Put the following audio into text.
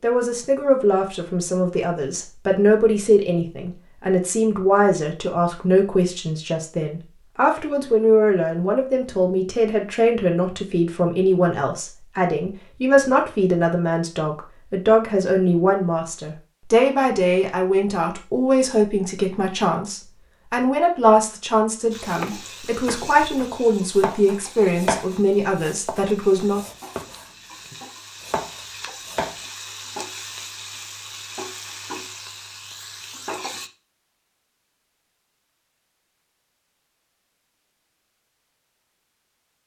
There was a snigger of laughter from some of the others, but nobody said anything, and it seemed wiser to ask no questions just then. Afterwards, when we were alone, one of them told me Ted had trained her not to feed from anyone else, adding, "You must not feed another man's dog. A dog has only one master." Day by day, I went out, always hoping to get my chance. And when at last the chance did come, it was quite in accordance with the experience of many others that it was not.